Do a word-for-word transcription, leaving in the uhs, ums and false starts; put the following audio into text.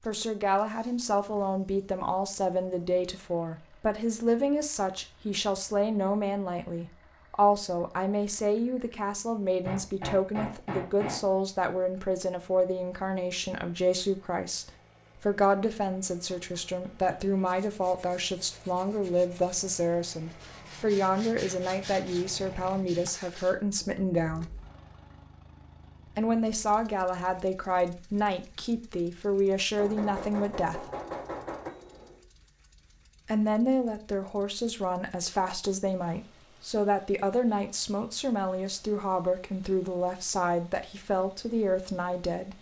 for Sir Galahad himself alone beat them all seven the day to fore. But his living is such, he shall slay no man lightly. Also, I may say you the Castle of Maidens betokeneth the good souls that were in prison afore the incarnation of Jesu Christ. For God defend, said Sir Tristram, that through my default thou shouldst longer live thus a Saracen. For yonder is a knight that ye, Sir Palomides, have hurt and smitten down. And when they saw Galahad, they cried, Knight, keep thee, for we assure thee nothing but death. And then they let their horses run as fast as they might, so that the other knight smote Sir Melias through hauberk and through the left side, that he fell to the earth nigh dead.